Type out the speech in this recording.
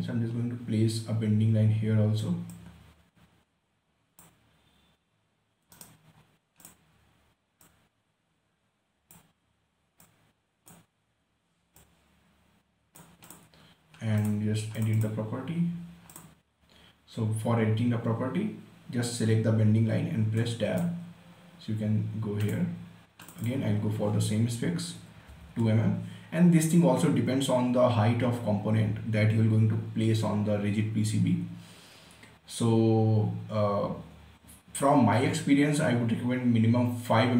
So I'm just going to place a bending line here also. And just edit the property. So for editing the property, just select the bending line and press tab. So you can go here. Again, I'll go for the same specs, 2 mm. And this thing also depends on the height of component that you're going to place on the rigid PCB. So from my experience, I would recommend minimum 5 mm